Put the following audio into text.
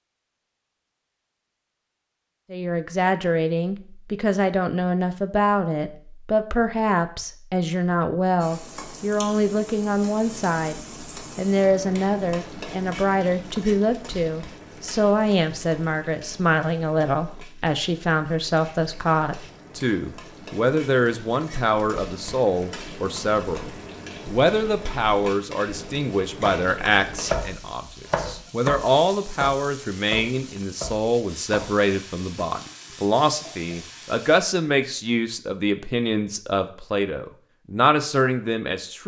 So you're exaggerating because I don't know enough about it. But perhaps, as you're not well, you're only looking on one side, and there is another and a brighter to be looked to. So I am, said Margaret, smiling a little, as she found herself thus caught. 2. Whether there is one power of the soul or several. Whether the powers are distinguished by their acts and objects. Whether all the powers remain in the soul when separated from the body. Philosophy. Augustine makes use of the opinions of Plato, not asserting them as true.